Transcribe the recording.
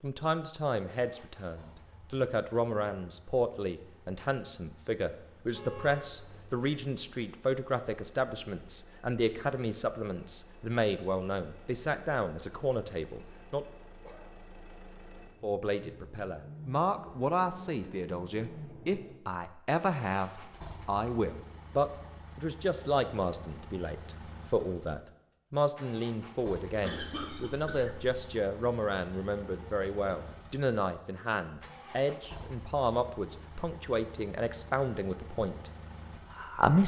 From time to time heads returned to look at Romoran's portly and handsome figure, which the press, the Regent Street photographic establishments, and the Academy supplements had made well known. They sat down at a corner table, not four-bladed propeller. Mark what I see, Theodosia. If I ever have, I will. But it was just like Marsden to be late, for all that. Marsden leaned forward again, with another gesture Romoran remembered very well, dinner knife in hand, edge and palm upwards, punctuating and expounding with the point.